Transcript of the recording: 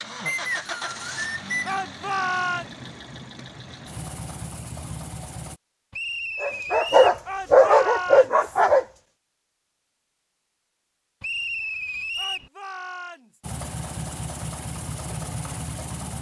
(no speech)